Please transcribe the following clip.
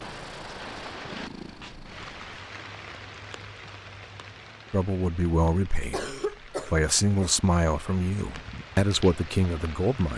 Trouble would be well repaid by a single smile from you. That is what the king of the gold mine